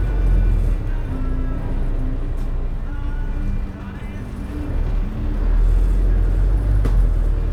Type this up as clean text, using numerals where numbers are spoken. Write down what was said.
(no speech)